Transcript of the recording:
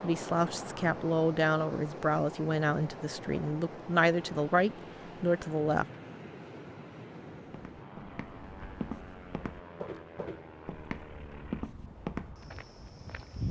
He slouched his cap low down over his brow as he went out into the street and looked neither to the right nor to the left.